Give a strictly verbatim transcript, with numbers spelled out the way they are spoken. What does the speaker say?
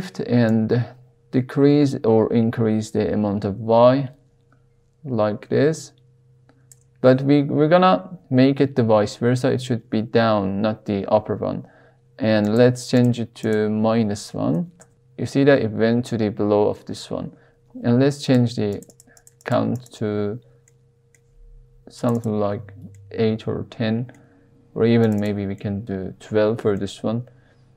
and decrease or increase the amount of y like this, but we, we're gonna make it the vice versa. It should be down, not the upper one. And let's change it to minus one. You see that it went to the below of this one. And let's change the count to something like eight or ten, or even maybe we can do twelve for this one.